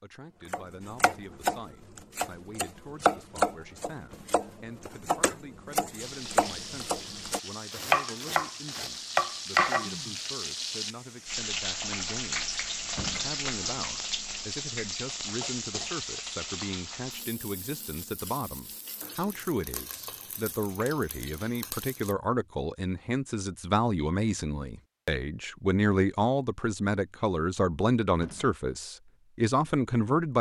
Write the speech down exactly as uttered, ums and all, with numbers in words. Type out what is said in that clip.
Attracted by the novelty of the sight, I waded towards the spot where she sat, and could hardly credit the evidence of my senses when I beheld a little infant, the period of whose birth could not have extended back many days, paddling about, as if it had just risen to the surface after being hatched into existence at the bottom. How true it is that the rarity of any particular article enhances its value amazingly. Age, when nearly all the prismatic colors are blended on its surface, is often converted by